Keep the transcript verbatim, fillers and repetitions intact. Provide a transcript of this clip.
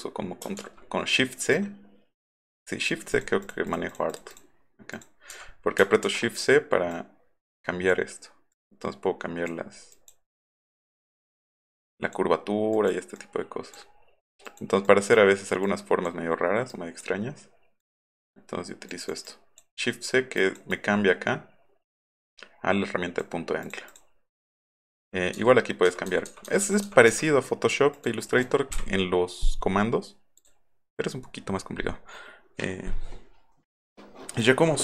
como control, con Shift C. Sí, Shift C creo que manejo harto. Acá. Porque aprieto Shift C para cambiar esto. Entonces puedo cambiar las, la curvatura y este tipo de cosas. Entonces para hacer a veces algunas formas medio raras o medio extrañas. Entonces yo utilizo esto. Shift C que me cambia acá a la herramienta de punto de ancla. Eh, igual aquí puedes cambiar. Es, es parecido a Photoshop e Illustrator en los comandos, pero es un poquito más complicado. Eh, ya como